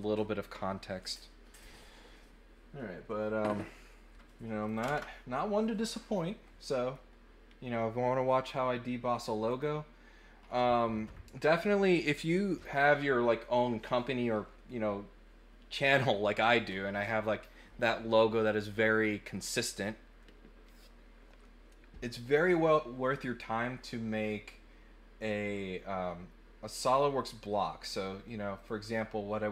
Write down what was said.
a little bit of context. All right, but you know, I'm not one to disappoint. So, you know, if you want to watch how I deboss a logo, definitely if you have your like own company or, you know, channel like I do, and I have like that logo that is very consistent, it's very well worth your time to make a SolidWorks block. So, you know, for example, what I